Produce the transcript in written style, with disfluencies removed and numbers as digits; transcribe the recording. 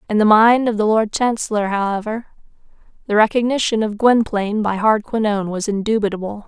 In the mind of the Lord Chancellor, however, the recognition of Gwynplaine by Hardquanonne was indubitable.